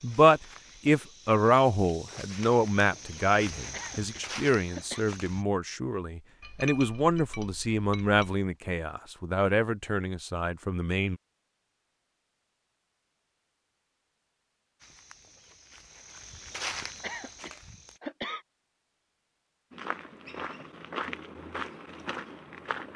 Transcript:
But if Araujo had no map to guide him, his experience served him more surely, and it was wonderful to see him unraveling the chaos without ever turning aside from the main.